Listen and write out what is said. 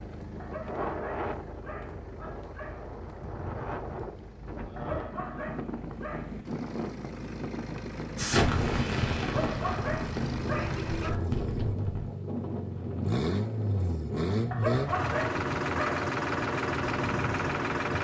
(no speech)